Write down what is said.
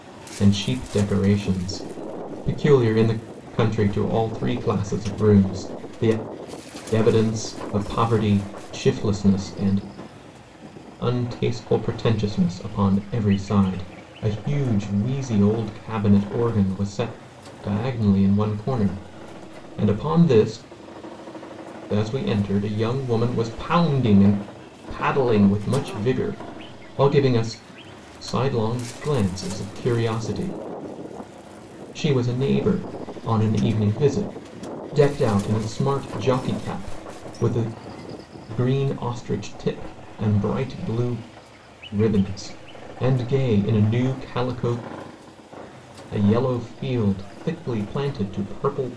and cheap decorations, peculiar in the country to all three classes of rooms, the evidence of poverty, shiftlessness, and untasteful pretentiousness upon every side. A huge, wheezy old cabinet organ was set diagonally in one corner, and upon this, as we entered, a young woman was pounding and paddling with much vigor, while giving us sidelong glances of curiosity. She was a neighbor on an evening visit, decked out in a smart jockey cap with a green ostrich tip and bright blue ribbons, and gay in a new calico, a yellow field thickly planted to purple